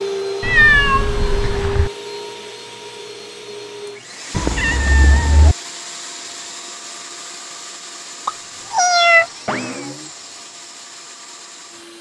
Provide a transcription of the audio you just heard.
(no speech)